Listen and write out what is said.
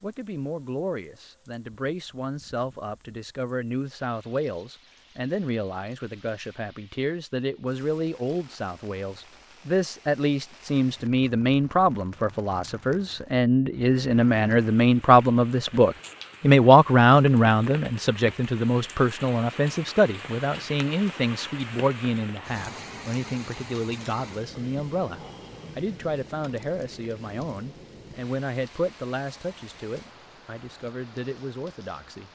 What could be more glorious than to brace oneself up to discover New South Wales, and then realize with a gush of happy tears that it was really Old South Wales? This, at least, seems to me the main problem for philosophers, and is, in a manner, the main problem of this book. You may walk round and round them, and subject them to the most personal and offensive study, without seeing anything Swedenborgian in the hat, or anything particularly godless in the umbrella. I did try to found a heresy of my own, and when I had put the last touches to it, I discovered that it was orthodoxy.